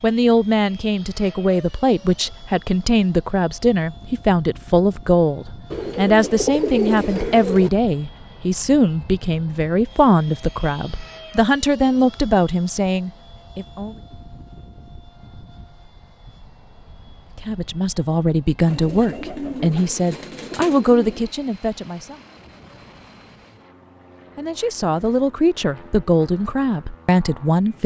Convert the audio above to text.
When the old man came to take away the plate which had contained the Crab's dinner, he found it full of gold, and as the same thing happened every day, he soon became very fond of the Crab. The hunter then looked about him, saying, "If only..." The cabbage must have already begun to work, and he said, "I will go to the kitchen and fetch it myself." And then she saw the little creature, the golden crab, granted 1/5